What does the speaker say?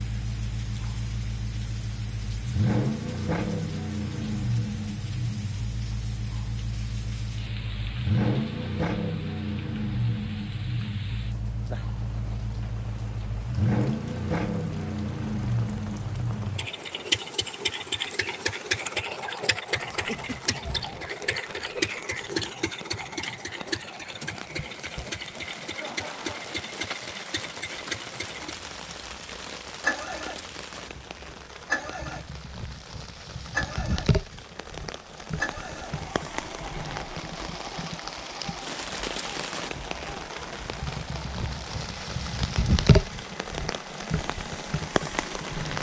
(no speech)